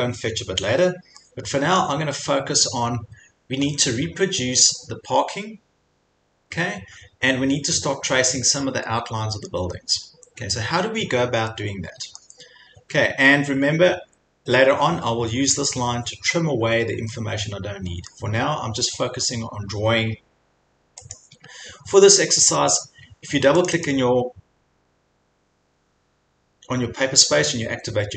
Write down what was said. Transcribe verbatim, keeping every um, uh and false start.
and fetch a bit later. But for now, I'm going to focus on, we need to reproduce the parking, okay, and we need to start tracing some of the outlines of the buildings. Okay, so how do we go about doing that? Okay, and remember, later on, I will use this line to trim away the information I don't need. For now, I'm just focusing on drawing. For this exercise, if you double click in your on your paper space and you activate your